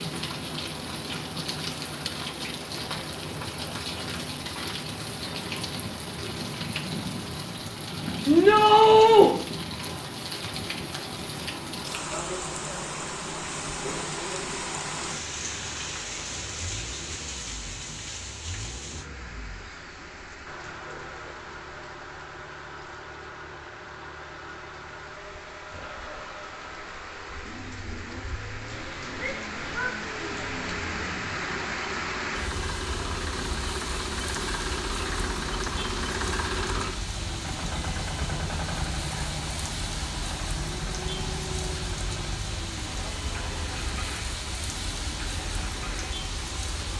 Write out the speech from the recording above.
No!